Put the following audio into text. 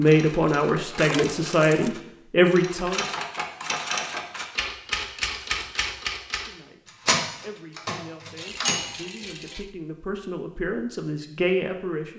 made upon our stagnant society every time. Tonight, every female fan is busy in depicting the personal appearance of this gay apparition.